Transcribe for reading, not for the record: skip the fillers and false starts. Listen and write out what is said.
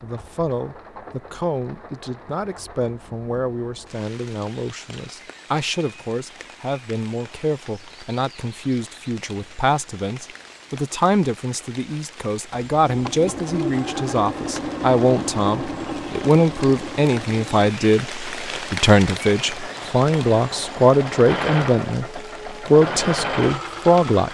the funnel, the cone, it did not expand from where we were standing now motionless. I should, of course, have been more careful and not confused future with past events. With the time difference to the East Coast, I got him just as he reached his office. I won't, Tom. It wouldn't prove anything if I did. He turned to Fitch. Flying blocks squatted Drake and Ventnor, grotesquely frog-like.